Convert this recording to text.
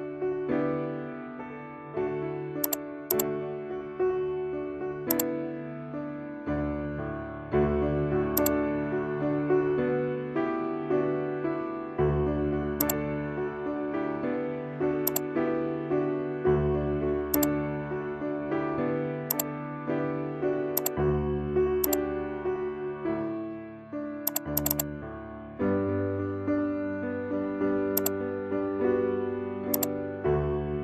(no speech)